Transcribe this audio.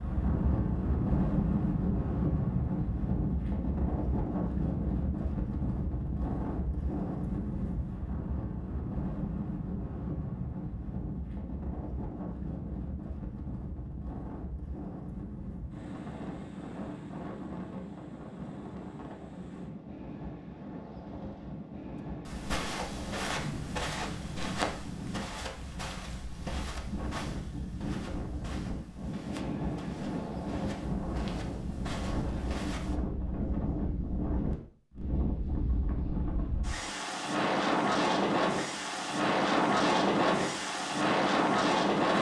(no speech)